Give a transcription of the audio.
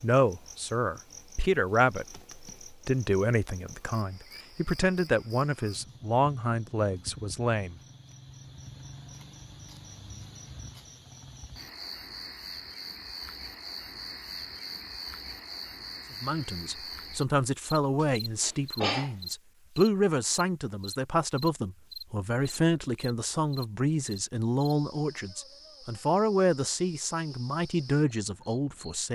No, sir. Peter Rabbit didn't do anything of the kind. He pretended that one of his long hind legs was lame. Mountains. Sometimes it fell away in steep ravines. Blue rivers sang to them as they passed above them, or very faintly came the song of breezes in lone orchards, and far away the sea sang mighty dirges of old forsaken